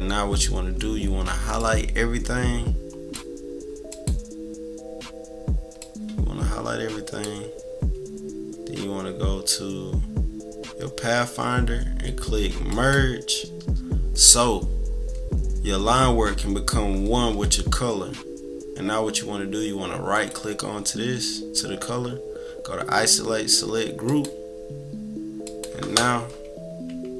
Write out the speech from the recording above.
Now what you want to do, you want to highlight everything. Then you want to go to your Pathfinder and click merge, so your line work can become one with your color. And now what you want to do, you want to right click onto this, to the color, go to isolate, select group, and now